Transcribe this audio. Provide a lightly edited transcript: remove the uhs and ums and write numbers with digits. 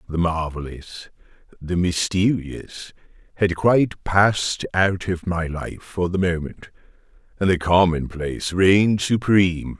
the marvelous, the mysterious, had quite passed out of my life for the moment, and the commonplace reigned supreme